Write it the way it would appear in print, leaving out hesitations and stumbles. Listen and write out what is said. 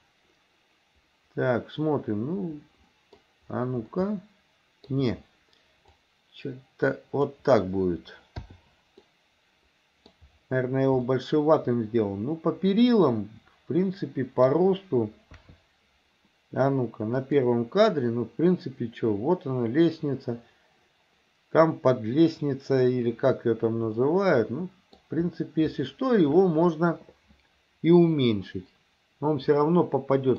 Так, смотрим. Ну, а ну-ка. Не. Что-то вот так будет. Наверное, его большеватым сделал. Ну, по перилам, в принципе, по росту. А ну-ка, на первом кадре, ну, в принципе, что, вот она, лестница. Там под лестницей, или как ее там называют. Ну, в принципе, если что, его можно и уменьшить. Но он все равно попадет